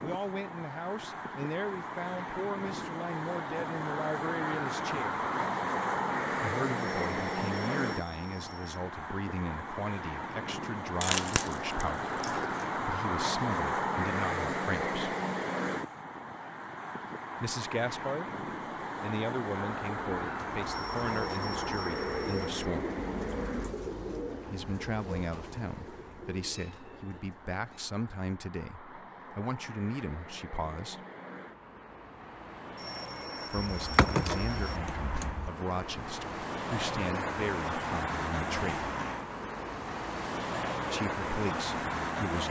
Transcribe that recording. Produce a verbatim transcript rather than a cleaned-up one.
We all went in the house, and there we found poor Mister Langmore dead in the library in his chair. I heard of a boy who came near dying as the result of breathing in a quantity of extra dry licorice powder, but he was smothered and did not have cramps. Missus Gaspard and the other woman came forward to face the coroner and his jury and was sworn. He's been traveling out of town, but he said he would be back sometime today. I want you to meet him. She paused. Firm was Alexander Ackerman of Rochester, who stand very high in our trade. The chief of police, who was